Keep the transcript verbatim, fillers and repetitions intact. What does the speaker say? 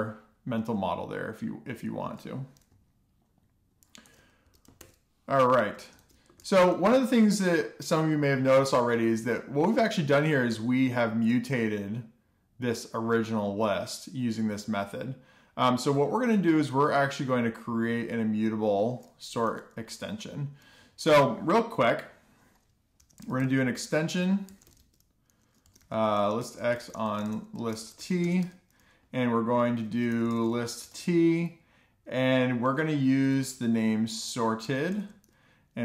mental model there if you if you want to. All right. So one of the things that some of you may have noticed already is that what we've actually done here is we have mutated this original list using this method. Um, so what we're going to do is we're actually going to create an immutable sort extension. So real quick, we're going to do an extension uh, list X on list T, and we're going to do list T, and we're going to use the name sorted.